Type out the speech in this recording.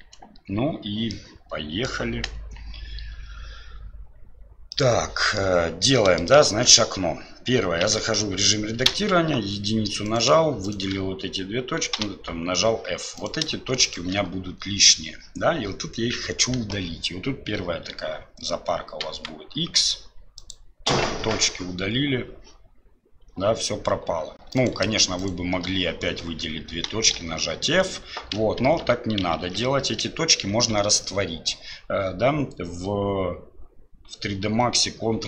Ну и поехали. Так, делаем, да, значит, окно. Первое, я захожу в режим редактирования, единицу нажал, выделил вот эти две точки, там нажал F. Вот эти точки у меня будут лишние, да, и вот тут я их хочу удалить. И вот тут первая такая запарка у вас будет X. Точки удалили, да, все пропало. Ну, конечно, вы бы могли опять выделить две точки, нажать F, вот, но так не надо делать. Эти точки можно растворить, да, в 3D Max Ctrl